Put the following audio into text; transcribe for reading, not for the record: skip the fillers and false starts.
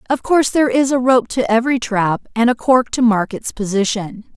Of course, there is a rope to every trap and a cork to mark its position.